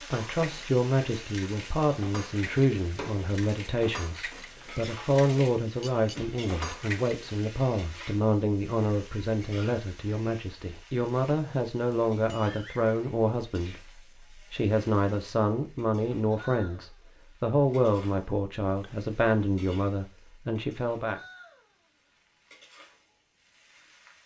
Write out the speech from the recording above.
I trust your Majesty will pardon this intrusion on her meditations, but a foreign lord has arrived from England, and waits in the parlour, demanding the honour of presenting a letter to your Majesty. Your mother has no longer either throne or husband. She has neither son, money, nor friends. The whole world, my poor child, has abandoned your mother, and she fell back.